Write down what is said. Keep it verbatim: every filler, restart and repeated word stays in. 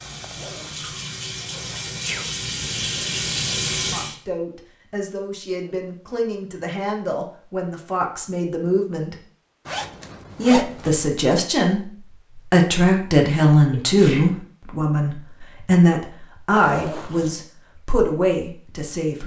popped out, as though she had been clinging to the handle when the fox made the movement. Yet the suggestion attracted Helen too, woman, and that I was put away to save